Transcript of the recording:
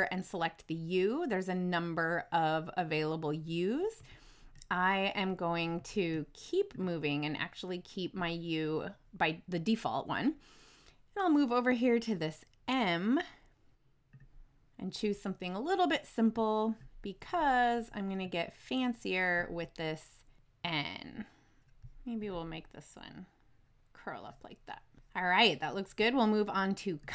and select the U. There's a number of available U's. I am going to keep moving and actually keep my U by the default one. And I'll move over here to this M and choose something a little bit simple because I'm going to get fancier with this N. Maybe we'll make this one curl up like that. All right, that looks good. We'll move on to